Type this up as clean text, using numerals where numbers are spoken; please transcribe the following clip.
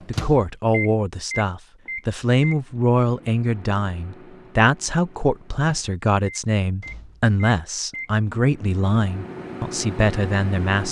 The court all wore the stuff, the flame of royal anger dying. That's how court plaster got its name, unless I'm greatly lying. Not see better than their master.